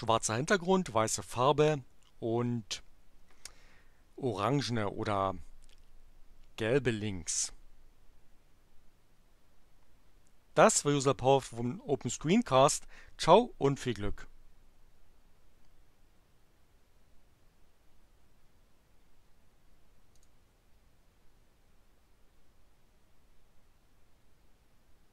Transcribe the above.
schwarzer Hintergrund, weiße Farbe und orangene oder gelbe Links. Das war User Power vom Open Screencast. Ciao und viel Glück!